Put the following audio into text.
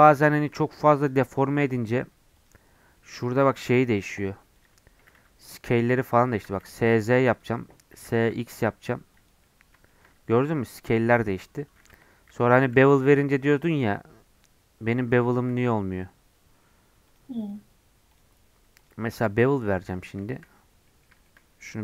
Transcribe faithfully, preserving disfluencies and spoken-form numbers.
Bazen hani çok fazla deforme edince şurada bak şeyi değişiyor. Scale'leri falan değişti. Bak S Z yapacağım. S X yapacağım. Gördün mü? Scale'ler değişti. Sonra hani bevel verince diyordun ya, benim bevel'ım niye olmuyor? Hmm. Mesela bevel vereceğim şimdi. Şunu